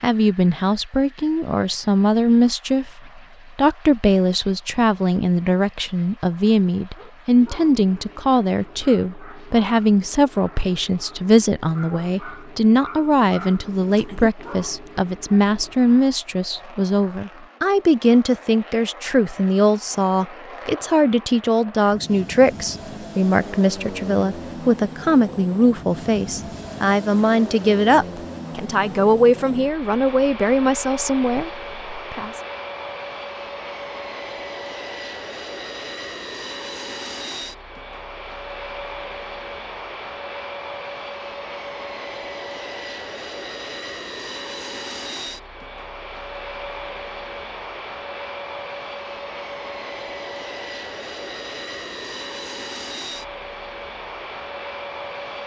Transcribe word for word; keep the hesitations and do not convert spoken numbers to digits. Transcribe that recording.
Have you been housebreaking or some other mischief?" Doctor Balis was travelling in the direction of Viamede, intending to call there too, but having several patients to visit on the way, did not arrive until the late breakfast of its master and mistress was over. "I begin to think there's truth in the old saw. It's hard to teach old dogs new tricks," remarked Mister Travilla, with a comically rueful face. "I've a mind to give it up. Can't I go away from here, run away, bury myself somewhere? Pass."